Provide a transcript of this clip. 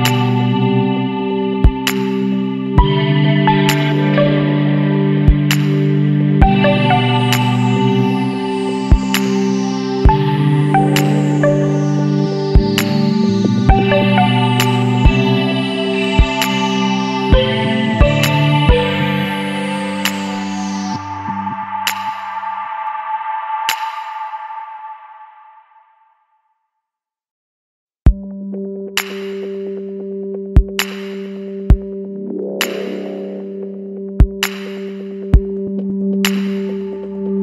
(no speech)